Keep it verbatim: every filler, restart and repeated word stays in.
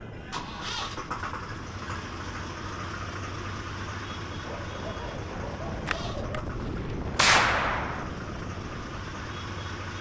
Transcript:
(no speech)